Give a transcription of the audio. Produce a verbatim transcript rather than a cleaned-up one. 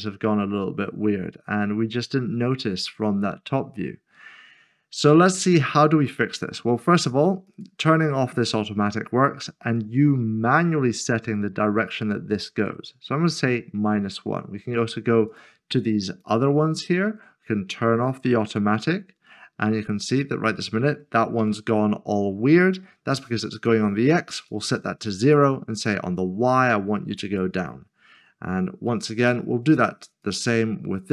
have gone a little bit weird, and we just didn't notice from that top view. So let's see, how do we fix this? Well, first of all, turning off this automatic works, and you manually setting the direction that this goes. So I'm going to say minus one. We can also go to these other ones here. We can turn off the automatic, and you can see that right this minute, that one's gone all weird. That's because it's going on the X. We'll set that to zero and say on the Y, I want you to go down. And once again, we'll do that the same with this.